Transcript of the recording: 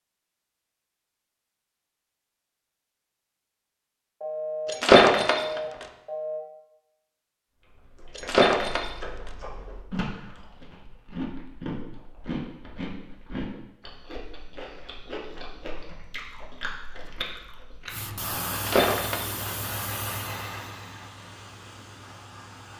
(no speech)